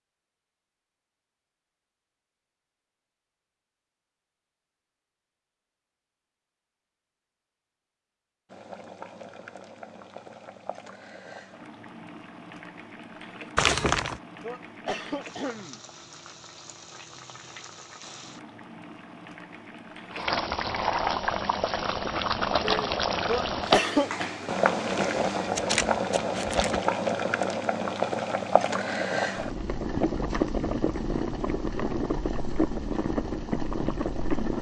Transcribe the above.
(no speech)